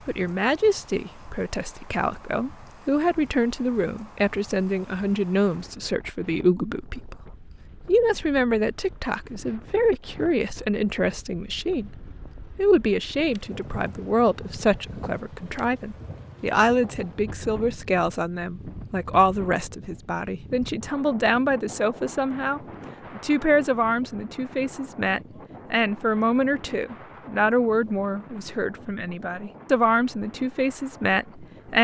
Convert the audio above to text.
"But your Majesty," protested Calico, who had returned to the room after sending 100 gnomes to search for the Oogaboo people. "You must remember that Tik-Tok is a very curious and interesting machine. It would be a shame to deprive the world of such a clever contrivance." The eyelids had big silver scales on them, like all the rest of his body. Then she tumbled down by the sofa somehow. The 2 pairs of arms and the 2 faces met, and for a moment or two, not a word more was heard from anybody. The arms and the 2 faces met,